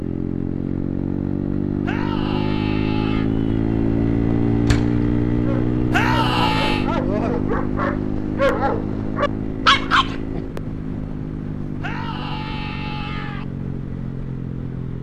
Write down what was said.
(no speech)